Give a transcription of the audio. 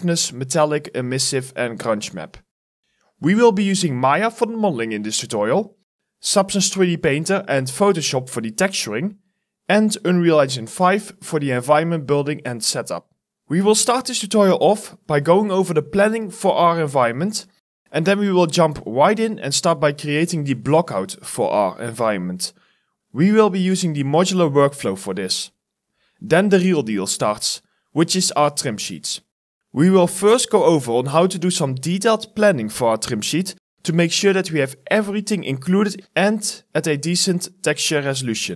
softness, metallic, emissive and grunge map. We will be using Maya for the modeling in this tutorial, Substance 3D Painter and Photoshop for the texturing, and Unreal Engine 5 for the environment building and setup. We will start this tutorial off by going over the planning for our environment, and then we will jump right in and start by creating the blockout for our environment. We will be using the modular workflow for this. Then the real deal starts, which is our trim sheets. We will first go over on how to do some detailed planning for our trim sheet to make sure that we have everything included and at a decent texture resolution.